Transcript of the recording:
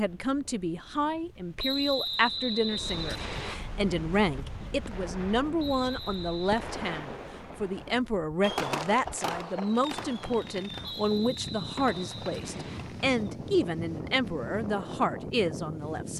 had come to be High Imperial After-Dinner Singer, and in rank, it was #1 on the left hand. For the Emperor reckoned that side the most important on which the heart is placed. And even in an emperor, the heart is on the left side.